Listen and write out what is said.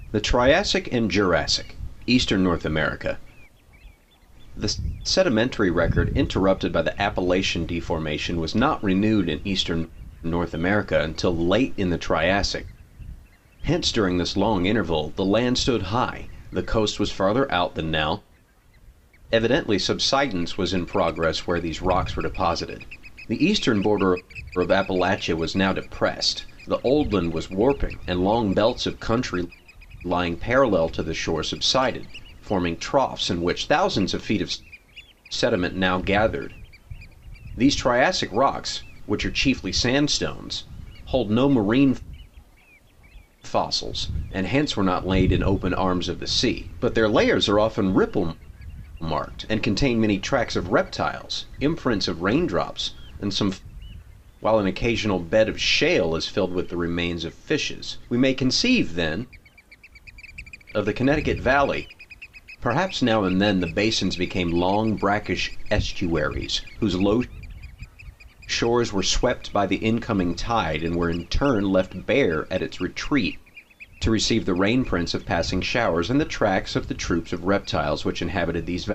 The Triassic and Jurassic, Eastern North America. The sedimentary record interrupted by the Appalachian deformation was not renewed in eastern North America until late in the Triassic. Hence, during this long interval, the land stood high, the coast was farther out than now. Evidently, subsidence was in progress where these rocks were deposited. The eastern border of Appalachia was now depressed. The old land was warping, and long belts of country lying parallel to the shore subsided, forming troughs in which thousands of feet of sediment now gathered. These Triassic rocks, which are chiefly sandstones, hold no marine fossils, and hence were not laid in open arms of the sea, but their layers are often ripple marked and contain many tracks of reptiles, imprints of raindrops, and some, while an occasional bed of shale is filled with the remains of fishes. We may conceive, then, of the Connecticut Valley. Perhaps now and then the basins became long, brackish estuaries, whose low shores were swept by the incoming tide and were in turn left bare at its retreat to receive the rain prints of passing showers and the tracks of the troops of reptiles which inhabited these